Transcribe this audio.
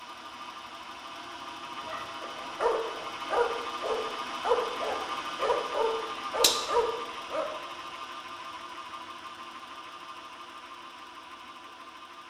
(no speech)